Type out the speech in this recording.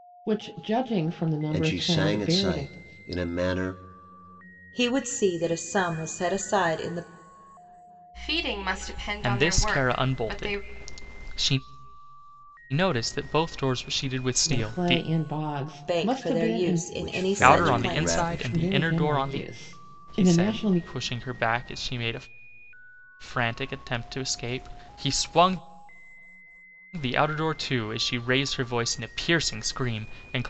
which, judging from the number and she sang at sight in a manner he would see that a sum was set aside in the feeding must depend on their work. And this Kara unbolted. She noticed that both doors were sheeted with steel. The clay and bogs baked for their use in any outer on the inside and the inner door on the he said, pushing her back as she made a frantic attempt to escape. He swung the outer door to as she raised her voice in a piercing scream and